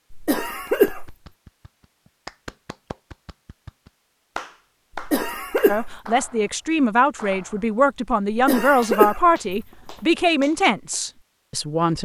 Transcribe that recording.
Lest the extreme of outrage would be worked upon the young girls of our party, became intense. This wanton